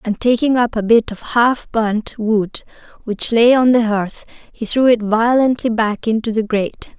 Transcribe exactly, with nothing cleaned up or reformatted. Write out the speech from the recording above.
and taking up a bit of half-burnt wood, which lay on the hearth, he threw it violently back into the grate.